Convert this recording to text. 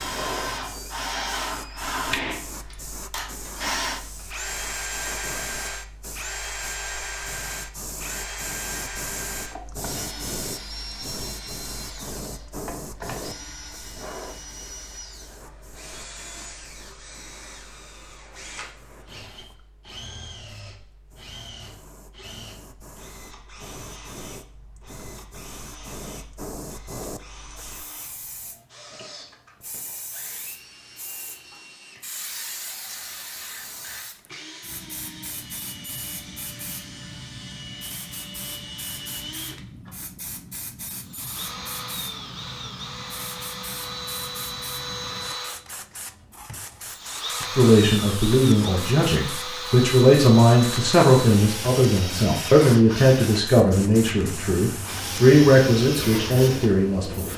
Relation of believing or judging, which relates a mind to several things other than itself. In the attempt to discover the nature of truth, 3 requisites which any theory must fulfill.